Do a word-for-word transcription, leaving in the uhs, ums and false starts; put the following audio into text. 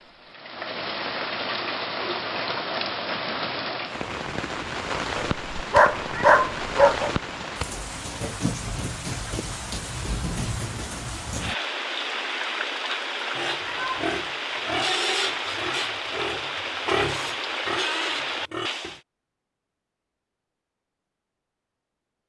(no speech)